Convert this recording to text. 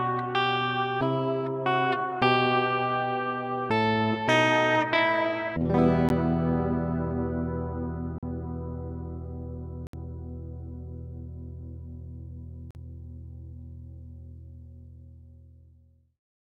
(no speech)